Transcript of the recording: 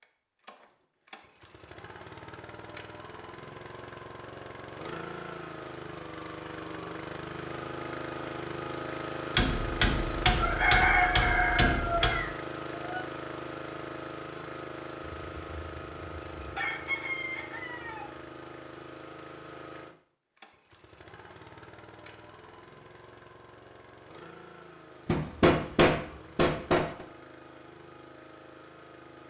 (no speech)